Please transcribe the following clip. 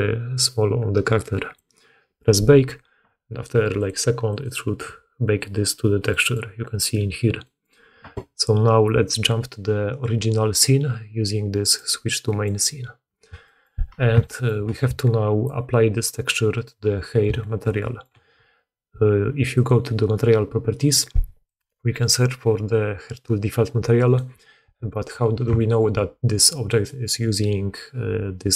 small on the character. Press bake, and after like second it should bake this to the texture you can see in here. So now let's jump to the original scene using this switch to main scene. And we have to now apply this texture to the hair material. If you go to the material properties, we can search for the hair tool default material, but how do we know that this object is using this